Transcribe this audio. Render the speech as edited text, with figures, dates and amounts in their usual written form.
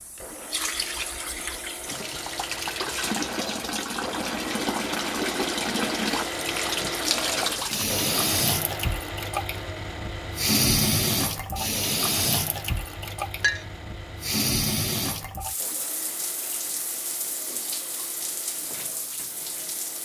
(no speech)